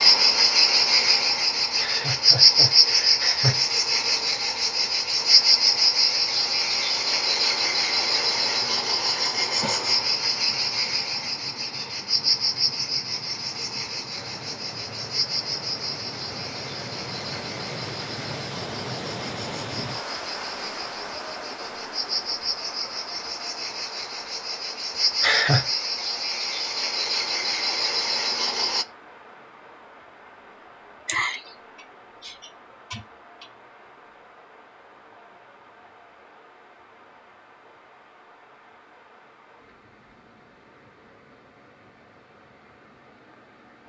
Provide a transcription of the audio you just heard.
(no speech)